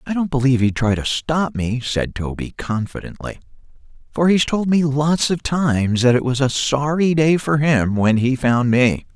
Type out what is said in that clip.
"I don't believe he'd try to stop me," said Toby confidently, "for he's told me lots of times that it was a sorry day for him when he found me."